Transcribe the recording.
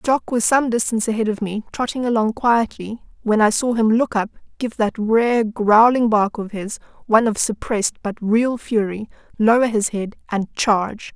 Jock was some distance ahead of me, trotting along quietly, when I saw him look up, give that rare growling bark of his, one of suppressed but real fury, lower his head and charge.